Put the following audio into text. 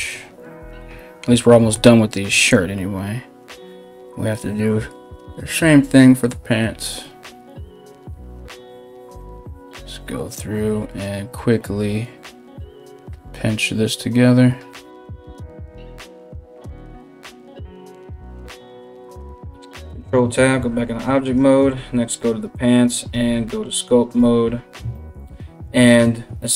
At least we're almost done with the shirt anyway. We have to do the same thing for the pants. Let's go through and quickly pinch this together. Control tab, go back into object mode. Next, go to the pants and go to sculpt mode. And